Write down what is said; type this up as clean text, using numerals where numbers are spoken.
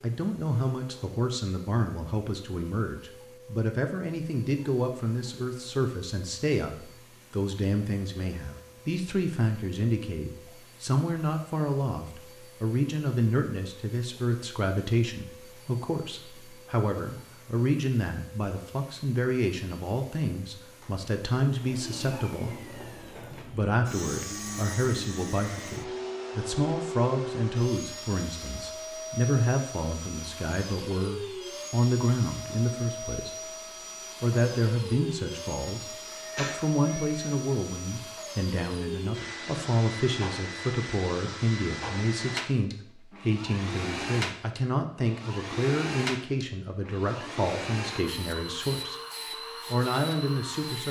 I don't know how much the horse in the barn will help us to emerge, but if ever anything did go up from this Earth's surface and stay up, those damn things may have. These three factors indicate, somewhere not far aloft, a region of inertness to this Earth's gravitation. Of course, however, a region that, by the flux and variation of all things, must at times be susceptible, but afterward, our heresy will bifurcate. That small frogs and toads, for instance, never have fallen from the sky but were on the ground in the first place, or that there have been such falls, up from one place in a whirlwind and down in another. A fall of fishes at Futtehpore, India, May 16, 1833. I cannot think of a clearer indication of a direct fall from a stationary source, or an island in the